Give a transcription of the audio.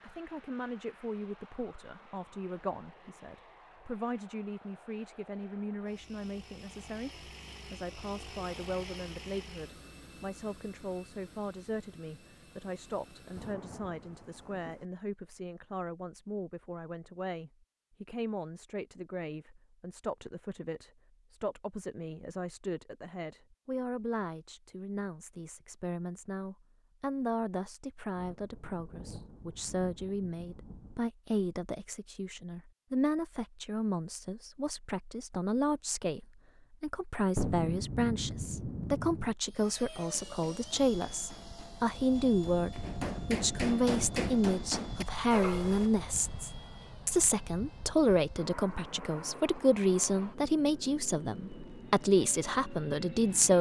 "I think I can manage it for you with the porter after you are gone," he said, "provided you leave me free to give any remuneration I may think necessary." As I passed by the well-remembered neighbourhood, my self-control so far deserted me that I stopped and turned aside into the square in the hope of seeing Clara once more before I went away. He came on straight to the grave and stopped at the foot of it, stopped opposite me as I stood at the head. "We are obliged to renounce these experiments now, and are thus deprived of the progress which surgery made by aid of the executioner. The manufacture of monsters was practiced on a large scale and comprised various branches. The comprachicos were also called the chelas, a Hindu word which conveys the image of harrying and nests. The second tolerated the comprachicos for the good reason that he made use of them. At least it happened that he did so